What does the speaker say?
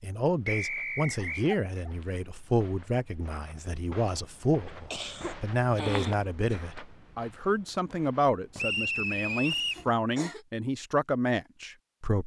In old days, once a year at any rate, a fool would recognize that he was a fool. But nowadays, not a bit of it. "I've heard something about it," said Mr. Manley, frowning, and he struck a match.